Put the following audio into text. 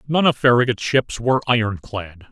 None of Farragut's ships were ironclad.